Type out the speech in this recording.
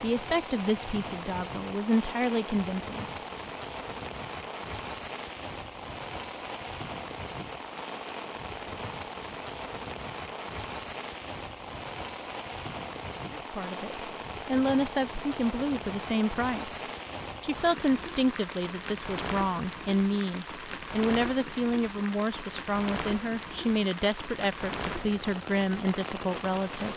The effect of this piece of doggerel was entirely convincing. Part of it, and let us have pink and blue for the same price. She felt instinctively that this was wrong and mean, and whenever the feeling of remorse was strong within her, she made a desperate effort to please her grim and difficult relative.